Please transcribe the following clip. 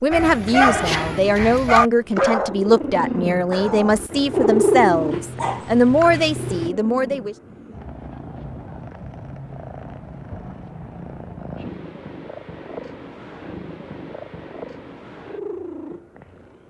Women have views now. They are no longer content to be looked at merely. They must see for themselves. And the more they see, the more they wish...